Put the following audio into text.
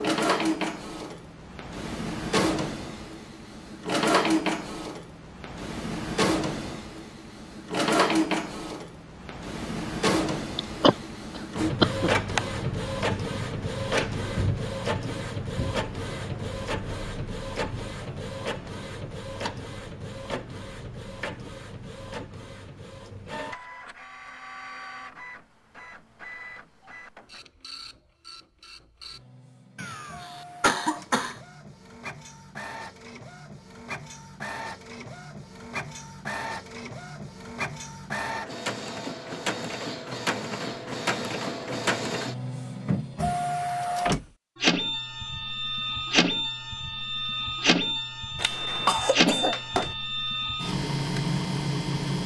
(no speech)